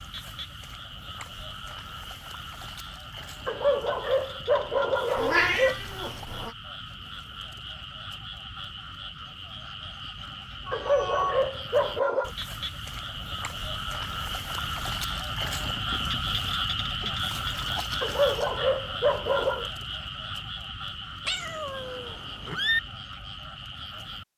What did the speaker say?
(no speech)